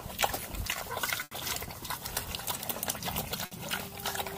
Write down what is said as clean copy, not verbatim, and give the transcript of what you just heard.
(no speech)